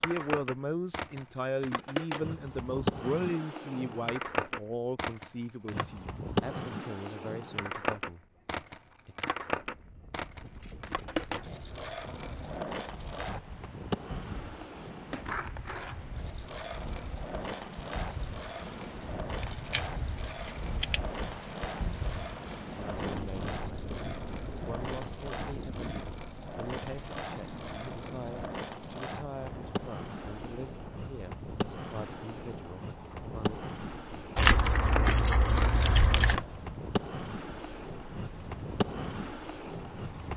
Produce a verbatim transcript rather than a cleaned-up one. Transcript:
Here were the most entirely even and the most brilliantly white of all conceivable teams. Absolutely, it was a very surreal to come to. It, yeah, very amazing question. One was foreseeable. In the case of Chet, he decides to retire to France and to live here as a private individual among